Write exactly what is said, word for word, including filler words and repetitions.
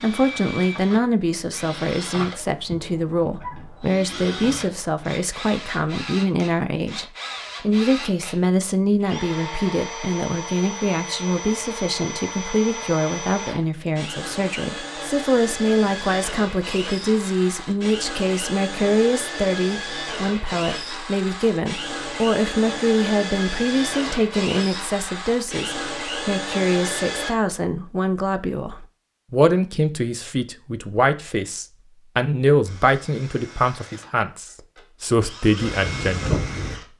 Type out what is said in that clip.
Unfortunately, the non-abusive sulfur is the exception to the rule, whereas the abusive sulfur is quite common even in our age. In either case, the medicine need not be repeated, and the organic reaction will be sufficient to complete a cure without the interference of surgery. Syphilis may likewise complicate the disease, in which case Mercurius thirty, one pellet, may be given, or if mercury had been previously taken in excessive doses, Mercurius six thousand, one globule. Warden came to his feet with white face and nails biting into the palms of his hands, so steady and gentle.